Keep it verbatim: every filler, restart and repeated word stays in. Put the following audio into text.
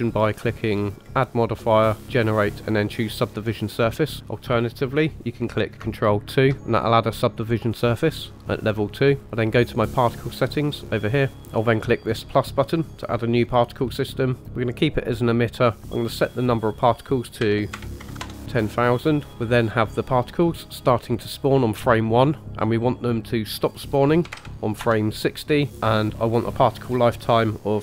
by clicking add modifier, generate, and then choose subdivision surface. Alternatively, you can click control two and that'll add a subdivision surface at level two. I'll then go to my particle settings over here. I'll then click this plus button to add a new particle system. We're going to keep it as an emitter. I'm going to set the number of particles to ten thousand. We then have the particles starting to spawn on frame one, and we want them to stop spawning on frame sixty, and I want a particle lifetime of